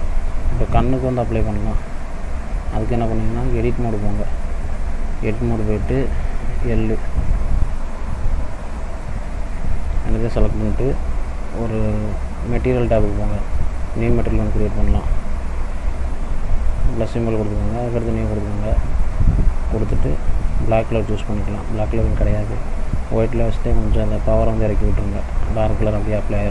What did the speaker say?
இப்போ கண்ணுக்கு வந்து அப்ளை பண்ணலாம். அதுக்கு என்ன பண்ணிங்கன்னா எடிட் மோடு போங்க. எடிட் மோடு போய்ட்டு எல்லு எல்லாத்தையும் செலக்ட் பண்ணிட்டு ஒரு மெட்டீரியல் டேபுக்கு போங்க. நியூ மெட்டீரியல் வந்து க்ரியேட் பண்ணலாம். ப்ளஸ் சிம்பிள் கொடுத்துக்கோங்க. அதுக்கடுத்து நியூ கொடுத்துக்கோங்க. கொடுத்துட்டு பிளாக் கலர் சூஸ் பண்ணிக்கலாம். பிளாக் கலர் கிடையாது, ஒயிட்டில் வச்சுட்டு கொஞ்சம் அந்த பவரை வந்து இறக்கி விட்டுருங்க. டார்க் கலர் அப்படியே அப்ளை ஆகிடும்.